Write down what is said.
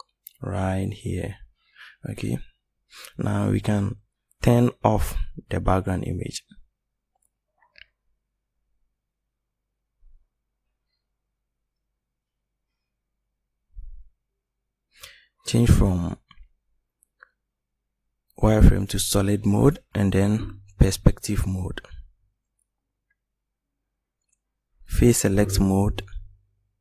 right here. Okay, now we can turn off the background image. Change from wireframe to solid mode and then perspective mode. Face select mode